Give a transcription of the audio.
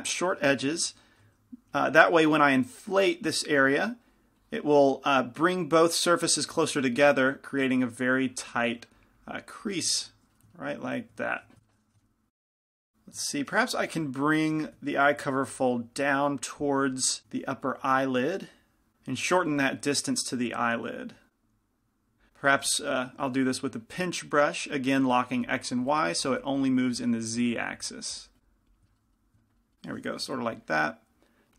short edges. That way when I inflate this area, it will bring both surfaces closer together, creating a very tight crease, right like that. Let's see, perhaps I can bring the eye cover fold down towards the upper eyelid and shorten that distance to the eyelid. Perhaps I'll do this with a pinch brush, again locking X and Y so it only moves in the Z axis. There we go, sort of like that.